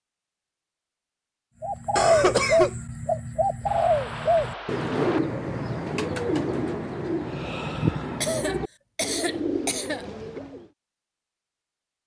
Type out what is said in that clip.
(no speech)